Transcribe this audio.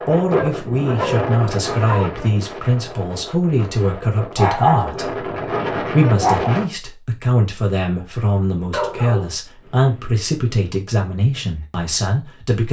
or if we should not ascribe these principles wholly to a corrupted heart, we must at least account for them from the most careless and precipitate examination. My son, to become